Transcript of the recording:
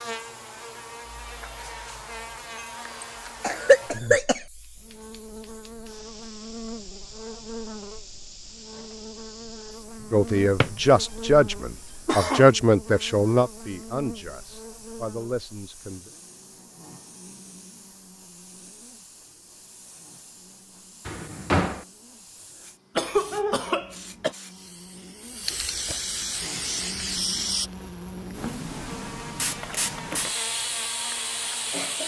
Guilty of just judgment, of judgment that shall not be unjust, by the lessons conveyed.